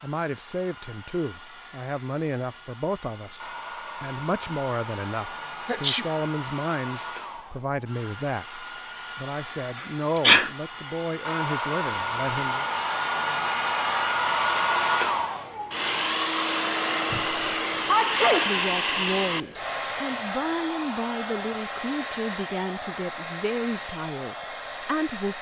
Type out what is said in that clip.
I might have saved him, too. I have money enough for both of us, and much more than enough. King Solomon's mines provided me with that. But I said, no, let the boy earn his living. Let him... It was glorious, and by the little creature began to get very tired and was